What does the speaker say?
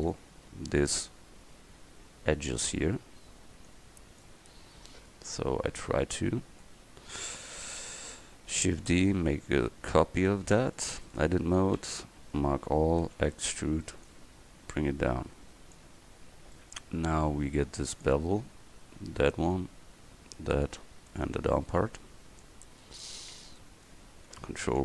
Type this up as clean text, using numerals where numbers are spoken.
these edges here. So I try to Shift D, make a copy of that, edit mode, mark all, extrude, bring it down. Now we get this bevel, that one, that, and the down part. Control